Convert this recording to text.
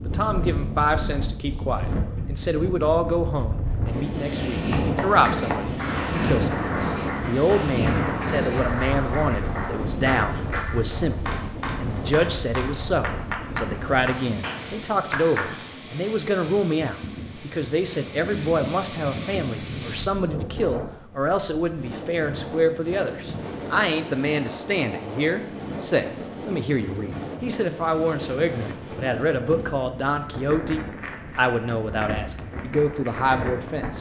But Tom gave him 5 cents to keep quiet and said we would all go home and meet next week to rob somebody and kill somebody. The old man said that what a man wanted that was down was simple, and the judge said it was so. So they cried again. They talked it over, and they was going to rule me out, because they said every boy must have a family or somebody to kill, or else it wouldn't be fair and square for the others. I ain't the man to stand it, you hear? Say, let me hear you read. He said if I weren't so ignorant, but had read a book called Don Quixote, I would know without asking. You go through the high board fence.